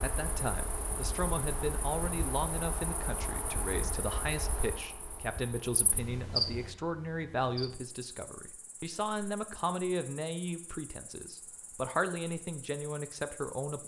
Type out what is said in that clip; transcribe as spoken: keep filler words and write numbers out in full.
At that time, Nostromo had been already long enough in the country to raise to the highest pitch Captain Mitchell's opinion of the extraordinary value of his discovery. He saw in them a comedy of naive pretenses, but hardly anything genuine except her own